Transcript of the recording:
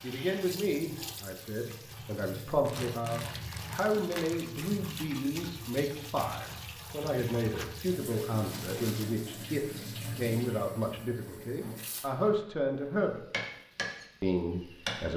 You begin with me, I said, and I was promptly asked, how many blue beans make 5? When I had made a suitable answer into which ifs came without much difficulty, our host turned to Herbert.